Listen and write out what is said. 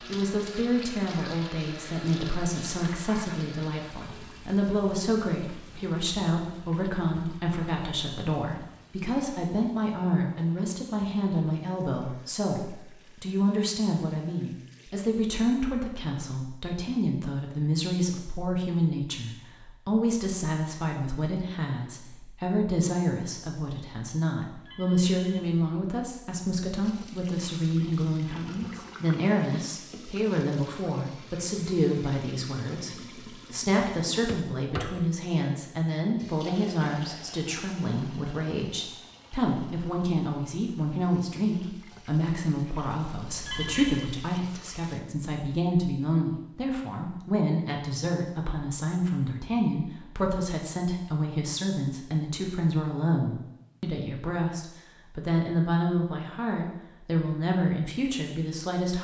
It was those very terrible old days that made the present so excessively delightful, and the blow was so great he rushed out, overcome, and forgot to shut the door. "Because I bent my arm and rested my hand on my elbow, so. Do you understand what I mean?" As they returned toward the castle, D'Artagnan thought of the miseries of poor human nature, always dissatisfied with what it has, ever desirous of what it has not. "Will Monsieur remain long with us?" asked Mousqueton, with a serene and glowing countenance. Then Aramis, paler than before, but subdued by these words, snapped the serpent blade between his hands, and then, folding his arms, stood trembling with rage. "Come, if one can't always eat, one can always drink. A maxim of poor Athos, the truth of which I have discovered since I began to be lonely." Therefore, when, at dessert, upon a sign from D'Artagnan, Porthos had sent away his servants, and the two friends were alone, "at your breast, but that in the bottom of my heart there will never in future be the slightest